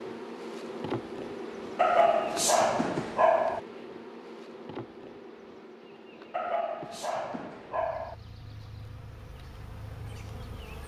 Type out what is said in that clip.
(no speech)